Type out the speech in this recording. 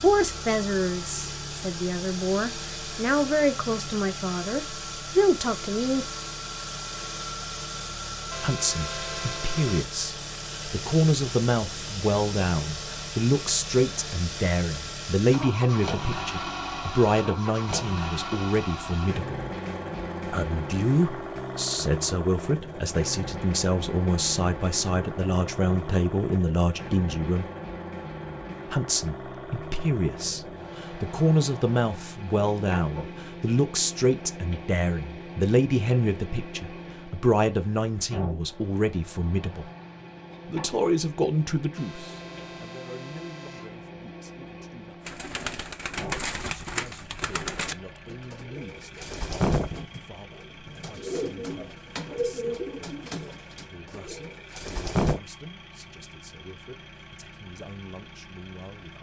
"Horse feathers," said the other boar, now very close to my father. "You don't talk to me." Handsome, imperious, the corners of the mouth well down, the look straight and daring. The Lady Henry of the picture, a bride of 19, was already formidable. "And you?" said Sir Wilfrid, as they seated themselves almost side by side at the large round table in the large dingy room. Handsome, imperious, the corners of the mouth well down, the look straight and daring. The Lady Henry of the picture, a bride of 19, was already formidable. "The Tories have gotten to the truth. Suggested Sir Wilfrid, taking his own lunch meanwhile with